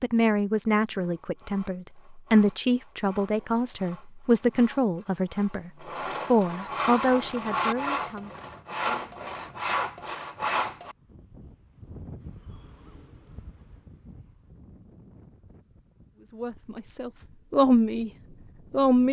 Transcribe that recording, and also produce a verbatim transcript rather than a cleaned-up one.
But Mary was naturally quick-tempered, and the chief trouble they caused her was the control of her temper. For, although she had early come was worth myself. Oh me! Oh me!